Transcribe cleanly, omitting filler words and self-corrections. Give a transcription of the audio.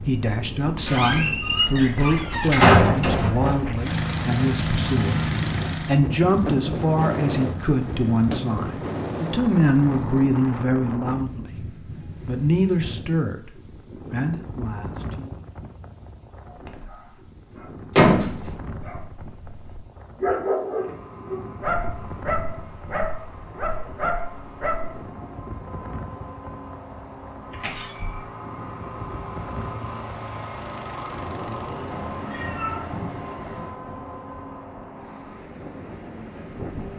He dashed outside, through both platforms wildly at his pursuer, and jumped as far as he could to one side. The two men were breathing very loudly, but neither stirred, and at last